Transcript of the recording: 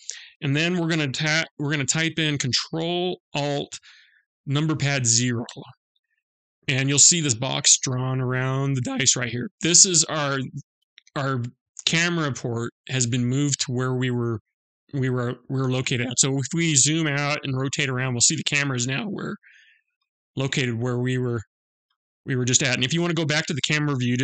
And then we're going to type in Control-Alt number pad 0. And you'll see this box drawn around the dice right here. This is our camera port has been moved to where we were located at. So if we zoom out and rotate around, we'll see the cameras now located where we were just at. And if you want to go back to the camera view,